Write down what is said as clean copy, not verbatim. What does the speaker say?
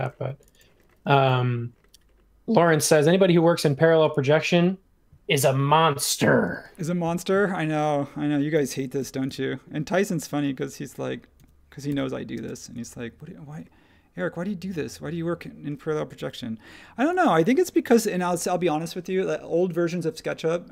that. But Lawrence says, anybody who works in parallel projection is a monster. Is a monster? I know. You guys hate this, don't you? And Tyson's funny because he's like, because he knows I do this, and he's like, why, Eric? Why do you do this? Why do you work in parallel projection? I don't know. I think it's because, and I'll be honest with you, that old versions of SketchUp